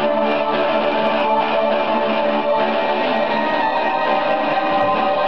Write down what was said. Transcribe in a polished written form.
(no speech)